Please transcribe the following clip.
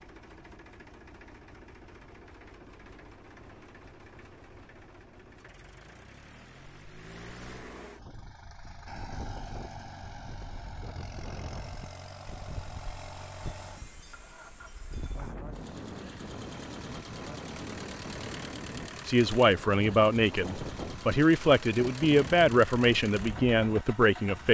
See his wife running about naked, but he reflected it would be a bad reformation that began with the breaking of faith.